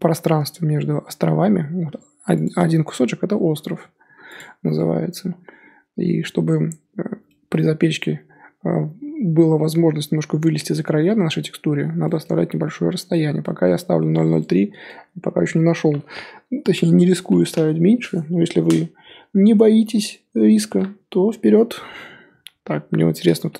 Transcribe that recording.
пространство между островами. Вот один кусочек – это остров называется. И чтобы при запечке была возможность немножко вылезти за края на нашей текстуре, надо оставлять небольшое расстояние. Пока я ставлю 0,03, пока еще не нашел, точнее не рискую ставить меньше, но если вы не боитесь риска, то вперед. Так, мне интересно,